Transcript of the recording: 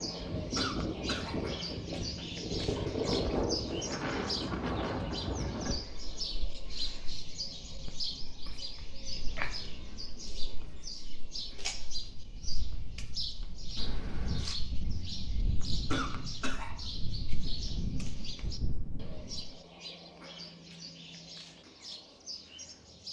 (no speech)